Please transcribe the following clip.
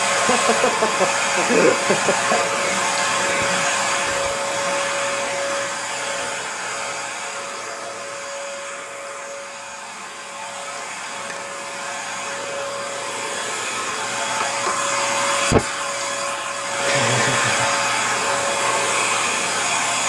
(no speech)